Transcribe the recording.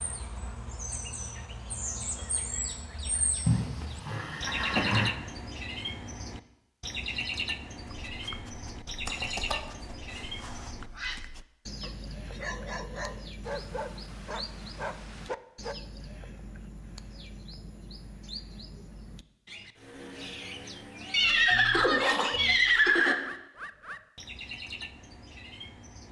(no speech)